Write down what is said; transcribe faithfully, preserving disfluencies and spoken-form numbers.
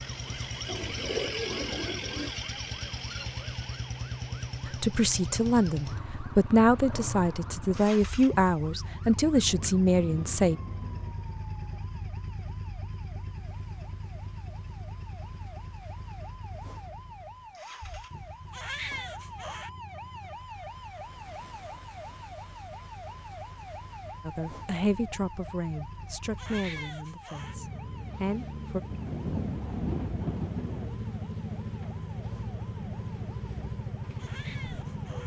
to proceed to London, but now they decided to delay a few hours until they should see Marion safe. A heavy drop of rain struck Marion in the face, and for